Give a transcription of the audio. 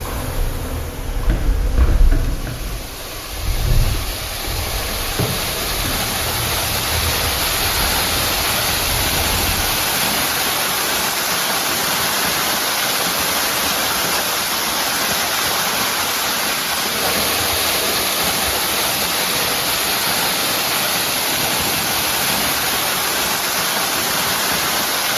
(no speech)